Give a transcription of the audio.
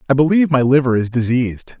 I believe my liver is diseased.